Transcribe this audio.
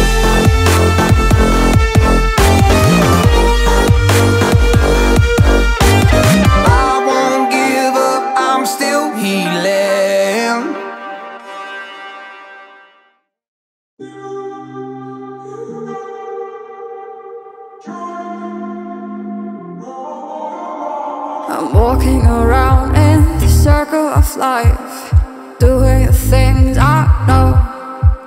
I'm walking around in the circle of life, doing the things I know.